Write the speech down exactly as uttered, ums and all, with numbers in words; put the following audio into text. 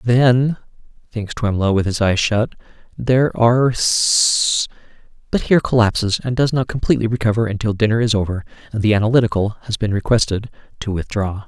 Then, thinks Twemlow with his eyes shut, there are s... But here collapses and does not completely recover until dinner is over and the analytical has been requested to withdraw.